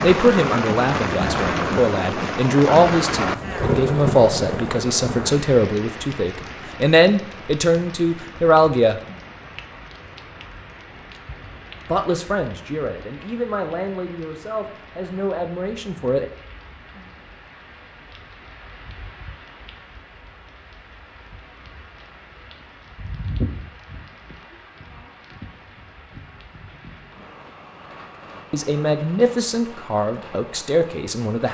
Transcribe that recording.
They put him under laughing-gas one day, poor lad, and drew all his teeth, and gave him a false set because he suffered so terribly with toothache. And then it turned to neuralgia. Thoughtless friends jeer at it, and even my landlady herself has no admiration for it. Is a magnificent carved oak staircase in one of the